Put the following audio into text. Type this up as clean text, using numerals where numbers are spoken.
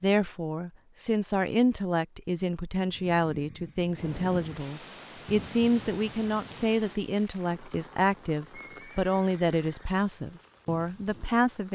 Therefore, since our intellect is in potentiality to things intelligible, it seems that we cannot say that the intellect is active, but only that it is passive, or the passive